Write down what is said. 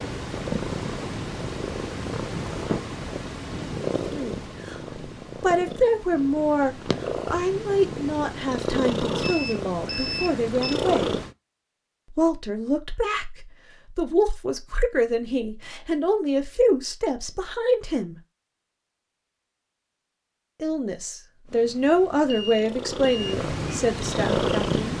But if there were more, I might not have time to kill them all before they ran away. Walter looked back. The wolf was quicker than he, and only a few steps behind him. Illness. There's no other way of explaining it, said the stout captain.